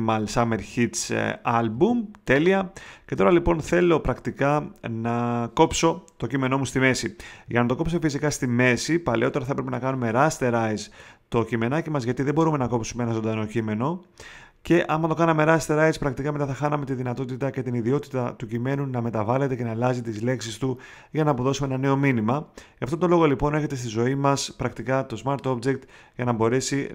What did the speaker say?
Mal Summer Hits album. Τέλεια. Και τώρα λοιπόν θέλω πρακτικά να κόψω το κείμενό μου στη μέση. Για να το κόψω φυσικά στη μέση, παλαιότερα θα πρέπει να κάνουμε rasterize το κειμενάκι μας, γιατί δεν μπορούμε να κόψουμε ένα ζωντανό κείμενο. Και άμα το κάναμε rasterize, πρακτικά μετά θα χάναμε τη δυνατότητα και την ιδιότητα του κειμένου να μεταβάλλεται και να αλλάζει τις λέξεις του για να αποδώσουμε ένα νέο μήνυμα. Γι' αυτό το λόγο λοιπόν έρχεται στη ζωή μας πρακτικά το Smart Object για να μπορέσει